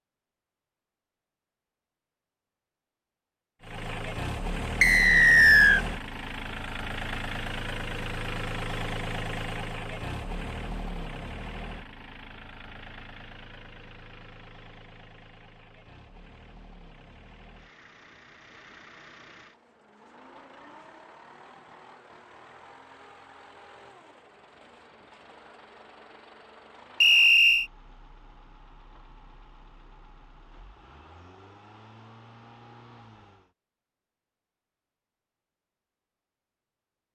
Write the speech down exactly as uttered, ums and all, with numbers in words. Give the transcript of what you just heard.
(no speech)